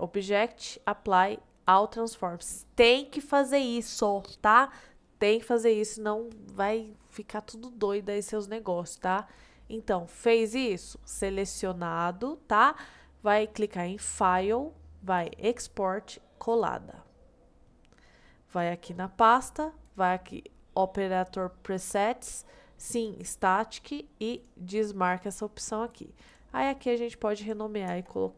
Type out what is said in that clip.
Object, Apply, All Transforms. Tem que fazer isso, tá? Tem que fazer isso, senão vai ficar tudo doido aí seus negócios, tá? Então, fez isso, selecionado, tá? Vai clicar em File, vai Export, colada. Vai aqui na pasta, vai aqui Operator Presets, sim, Static e desmarca essa opção aqui. Aí aqui a gente pode renomear e colocar